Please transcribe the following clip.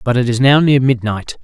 but it is now near midnight,